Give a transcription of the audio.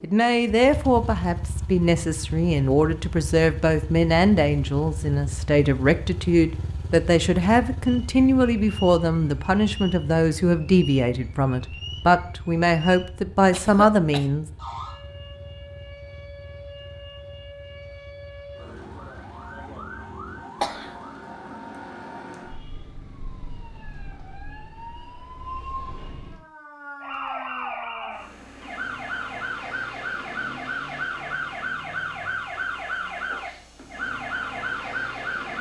It may therefore perhaps be necessary, in order to preserve both men and angels in a state of rectitude, that they should have continually before them the punishment of those who have deviated from it. But we may hope that by some other means